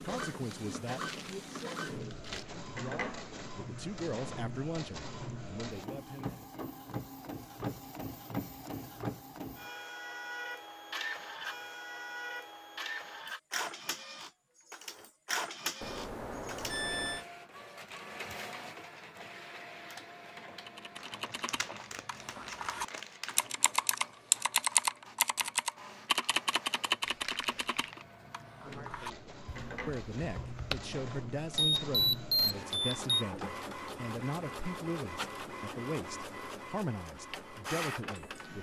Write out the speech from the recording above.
The consequence was that with the two girls after luncheon, and when they left him. Where at the neck, it showed her dazzling throat at its best advantage, and a knot of pink lilies at the waist, harmonized delicately with